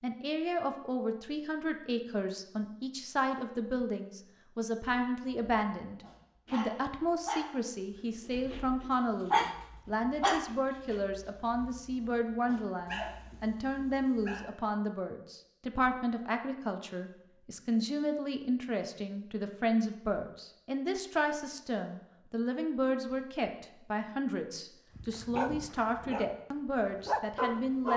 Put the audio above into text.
An area of over 300 acres on each side of the buildings was apparently abandoned. With the utmost secrecy, he sailed from Honolulu, landed his bird killers upon the seabird wonderland, and turned them loose upon the birds. Department of Agriculture is consummately interesting to the friends of birds. In this tri-system, the living birds were kept by hundreds to slowly starve to death. Young birds that had been left